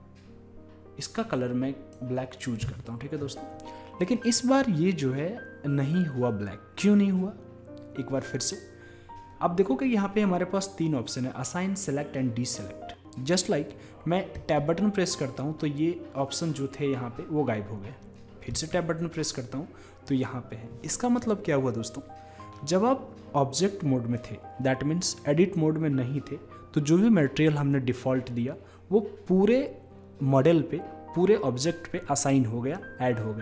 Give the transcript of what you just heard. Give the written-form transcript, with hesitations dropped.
इसका कलर मैं black choose करता हूँ, ठीक है दोस्तों। लेकिन इस बार ये जो है नहीं हुआ ब्लैक। क्यों नहीं हुआ, एक बार फिर से आप देखो कि यहाँ पे हमारे पास 3 ऑप्शन है, assign, select and deselect. Just like मैं टैब बटन प्रेस करता हूँ तो ये ऑप्शन जो थे यहाँ पे वो गायब हो गए। फिर से टैब बटन प्रेस करता हूँ तो यहाँ पे है। इसका मतलब क्या हुआ दोस्तों, जब आप ऑब्जेक्ट मोड में थे, दैट मीन्स एडिट मोड में नहीं थे, तो जो भी मटेरियल हमने डिफ़ॉल्ट दिया वो पूरे मॉडल पे, पूरे ऑब्जेक्ट पे असाइन हो गया, ऐड हो गया।